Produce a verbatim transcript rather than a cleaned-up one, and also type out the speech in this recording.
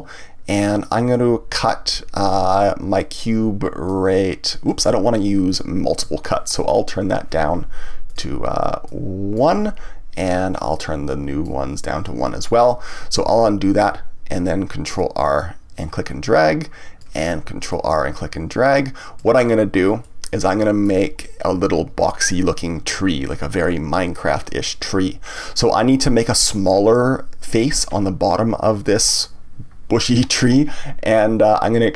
and I'm going to cut uh, my cube right. Oops, I don't want to use multiple cuts, so I'll turn that down to uh, one, and I'll turn the new ones down to one as well. So I'll undo that, and then Control R and click and drag, and Control R and click and drag. What I'm going to do is I'm going to make a little boxy looking tree, like a very Minecraft-ish tree. So I need to make a smaller face on the bottom of this bushy tree, and uh, I'm going to